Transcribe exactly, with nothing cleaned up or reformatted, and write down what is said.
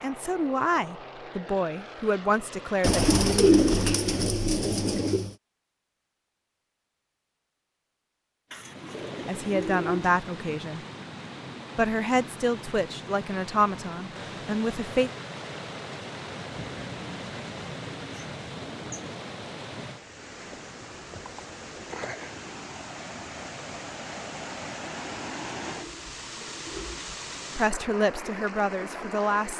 And so do I, the boy who had once declared that he knew, as he had done on that occasion. But her head still twitched like an automaton, and with a faint pressed her lips to her brother's for the last